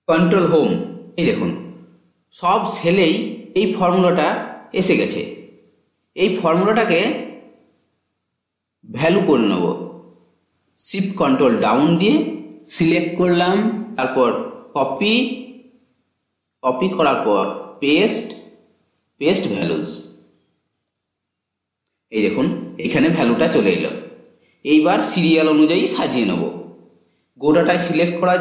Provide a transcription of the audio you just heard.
Control home. এই দেখুন সব সেলেই এই ফর্মুলাটা এসে গেছে। এই ফর্মুলাটাকে ভ্যালু করে নেব। শিফট কন্ট্রোল ডাউন দিয়ে সিলেক্ট করলাম, তারপর কপি করার পর পেস্ট ভ্যালুজ। এই দেখুন এখানে ভ্যালুটা চলে এলো। এইবার সিরিয়াল অনুযায়ী সাজিয়ে নেব। গোটাটায় সিলেক্ট করা